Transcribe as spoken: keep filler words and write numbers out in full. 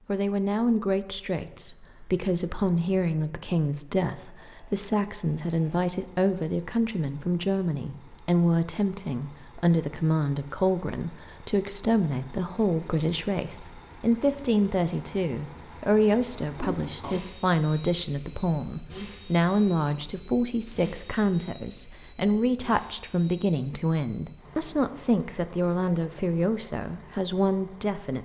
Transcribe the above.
For they were now in great straits, because upon hearing of the king's death, the Saxons had invited over their countrymen from Germany, and were attempting, under the command of Colgrin, to exterminate the whole British race. In fifteen thirty-two, Ariosto published his final edition of the poem, now enlarged to forty-six cantos, and retouched from beginning to end. You must not think that the Orlando Furioso has one definite